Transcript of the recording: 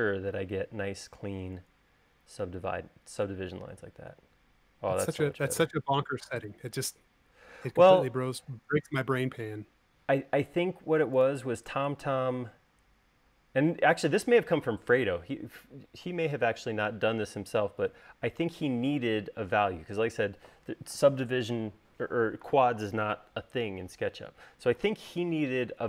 sure that I get nice, clean subdivision lines like that. Oh, that's such a bonkers setting. It completely breaks my brain pan. I think what it was TomTom, and actually this may have come from Fredo. He may have actually not done this himself, but I think he needed a value because, like I said, subdivision or quads is not a thing in SketchUp. So I think he needed a